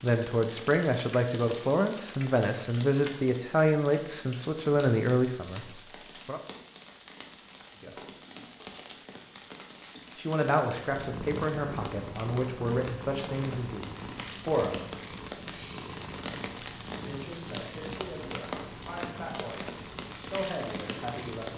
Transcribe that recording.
Then towards spring I should like to go to Florence and Venice and visit the Italian lakes and Switzerland in the early summer. She went about with scraps of paper in her pocket, on which were written such things as these. Cora. Introspective, 5 fat boys. Go ahead, English, happy to let